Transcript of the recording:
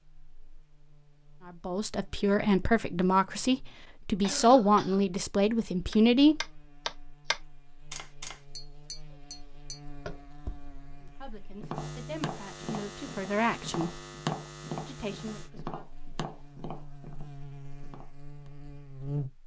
Our boast of pure and perfect democracy to be so wantonly displayed with impunity? Republicans, the Democrats moved to further action. Agitation which was